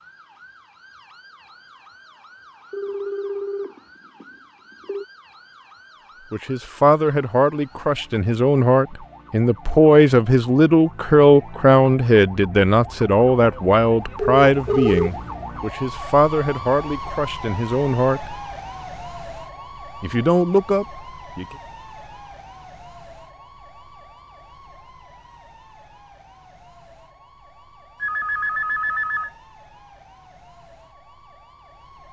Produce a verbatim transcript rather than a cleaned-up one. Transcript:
which his father had hardly crushed in his own heart. In the poise of his little curl-crowned head did there not sit all that wild pride of being, which his father had hardly crushed in his own heart. If you don't look up, you can...